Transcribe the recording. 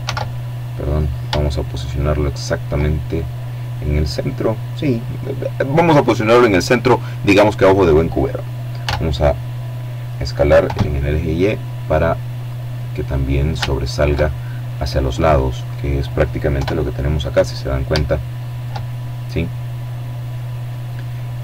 Perdón, vamos a posicionarlo exactamente en el centro. Sí, vamos a posicionarlo en el centro, digamos que abajo de buen cubero. Vamos a escalar en el eje Y para que también sobresalga hacia los lados, que es prácticamente lo que tenemos acá, si se dan cuenta. ¿Sí?